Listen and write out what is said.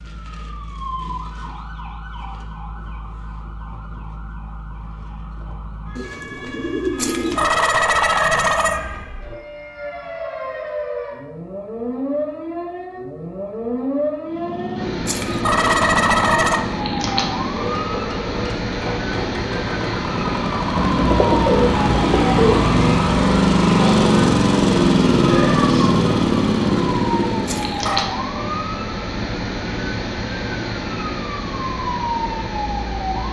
(no speech)